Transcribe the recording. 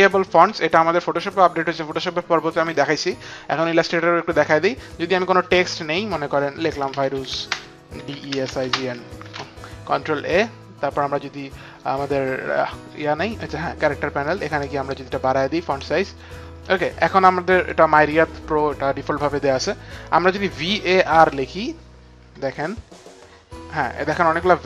Variable fonts এটা আমাদের ফটোশপে update হয়েছে, ফটোশপের পর্বতে আমি দেখাইছি। এখন ইলাস্ট্রেটরে একটু দেখাই দিই। যদি আমি কোনো টেক্সট নেই, মনে করেন লিখলাম ফাইরুজ DESIGN, কন্ট্রোল A, তারপর আমরা যদি আমাদের নেই, আচ্ছা হ্যাঁ ক্যারেক্টার প্যানেল, এখানে কি আমরা যদি এটা বাড়ায় দিই ফন্ট সাইজ, ওকে এখন আমাদের এটা মাইরিয়াত প্রো এটা ডিফল্টভাবে দেওয়া আছে। আমরা যদি VAR লিখি, দেখেন হ্যাঁ দেখেন অনেকগুলো